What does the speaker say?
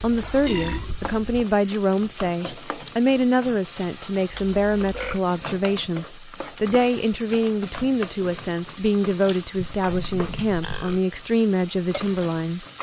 On the 30th, accompanied by Jerome Fay, I made another ascent to make some barometrical observations, the day intervening between the two ascents being devoted to establishing a camp on the extreme edge of the timberline.